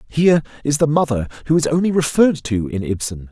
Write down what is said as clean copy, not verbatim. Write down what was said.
Here is the mother who is only referred to in Ibsen.